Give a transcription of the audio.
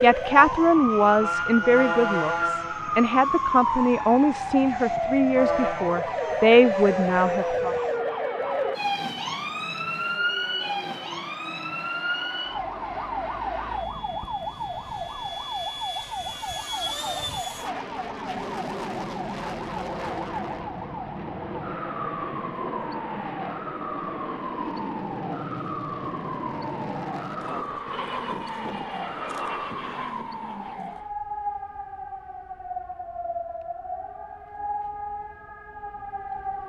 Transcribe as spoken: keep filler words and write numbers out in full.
Yet Catherine was in very good looks, and had the company only seen her three years before, they would now have thought.